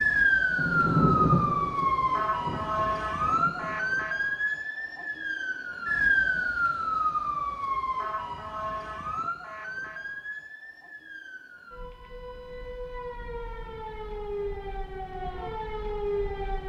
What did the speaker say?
(no speech)